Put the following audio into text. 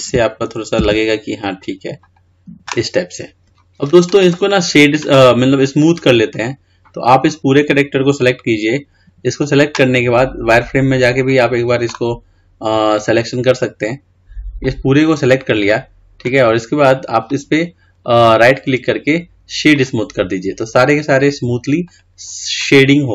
इससे आपका थोड़ा सा लगेगा कि हाँ ठीक है, इस टाइप से। अब दोस्तों इसको ना शेड मतलब स्मूथ कर लेते हैं। तो आप इस पूरे कैरेक्टर को सेलेक्ट कीजिए। इसको सेलेक्ट करने के बाद वायर फ्रेम में जाके भी आप एक बार इसको सिलेक्शन कर सकते हैं। इस पूरे को सेलेक्ट कर लिया, ठीक है। और इसके बाद आप इस पे राइट क्लिक करके शेड स्मूथ कर दीजिए, तो सारे के सारे स्मूथली शेडिंग हो